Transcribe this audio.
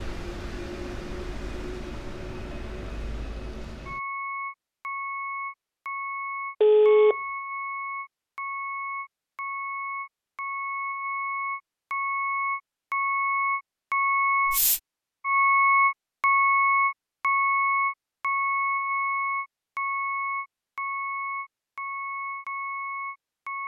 (no speech)